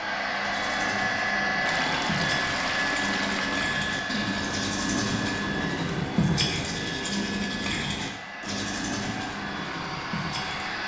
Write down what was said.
(no speech)